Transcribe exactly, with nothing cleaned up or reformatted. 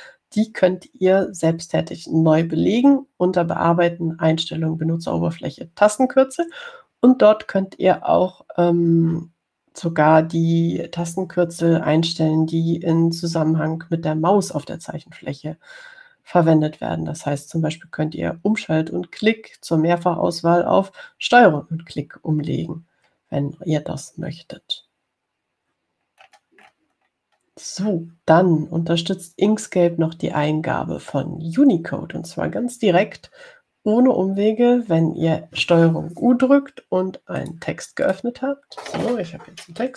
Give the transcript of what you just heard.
Die könnt ihr selbsttätig neu belegen unter Bearbeiten, Einstellungen, Benutzeroberfläche, Tastenkürzel. Und dort könnt ihr auch ähm, sogar die Tastenkürzel einstellen, die in Zusammenhang mit der Maus auf der Zeichenfläche verwendet werden. Das heißt, zum Beispiel könnt ihr Umschalt und Klick zur Mehrfachauswahl auf Steuerung und Klick umlegen, wenn ihr das möchtet. So, dann unterstützt Inkscape noch die Eingabe von Unicode, und zwar ganz direkt, ohne Umwege, wenn ihr Steuerung U drückt und einen Text geöffnet habt. So, ich habe jetzt einen Text.